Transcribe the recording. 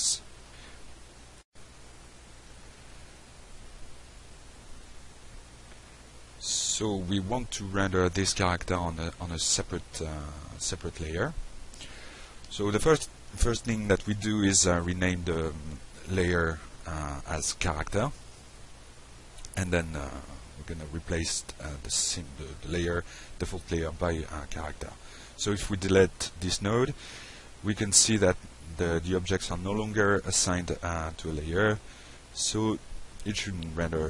So we want to render this character on a separate layer. So the first thing that we do is rename the layer as character, and then we're going to replace the default layer by character. So if we delete this node, we can see that the objects are no longer assigned to a layer, so it shouldn't render